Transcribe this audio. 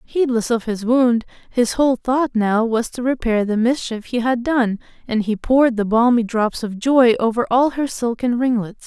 Heedless of his wound, his whole thought now was to repair the mischief he had done, and he poured the balmy drops of joy over all her silken ringlets.